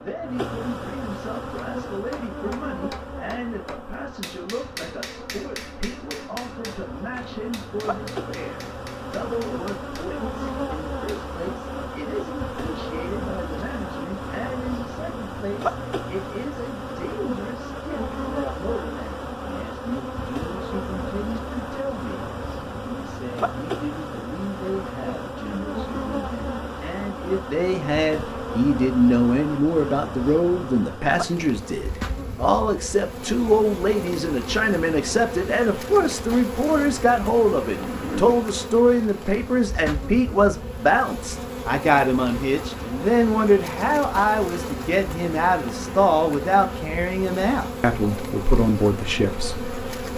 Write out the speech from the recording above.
Then he couldn't bring himself to ask the lady for money, and if the passenger looked like a sport, he would offer to match him for his fare. Double or quits. In the first place, it isn't appreciated by the management, and in the second place, it is a dangerous skill for a motorman. He asked me to do what she continued to tell me. He said he didn't believe they had general superintendent, and if they had, he didn't know any more about the road than the passengers did. All except 2 old ladies and a Chinaman accepted, and of course the reporters got hold of it, told the story in the papers, and Pete was bounced. I got him unhitched, and then wondered how I was to get him out of the stall without carrying him out. Cattle were put on board the ships.